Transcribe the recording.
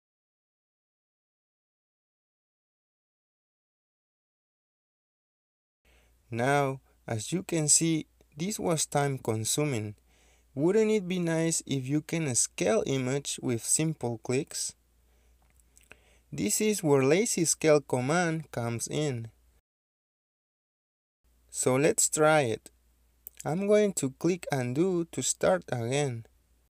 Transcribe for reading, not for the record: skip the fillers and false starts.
Now, as you can see, this was time consuming. Wouldn't it be nice if you can scale image with simple clicks? This is where lazy scale command comes in. So let's try it. I'm going to click undo to start again.